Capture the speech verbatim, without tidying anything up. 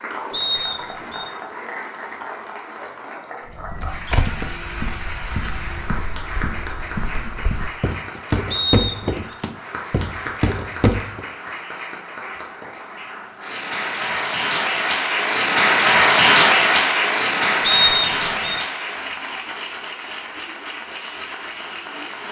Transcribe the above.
(no speech)